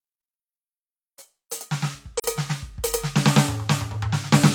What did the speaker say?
(no speech)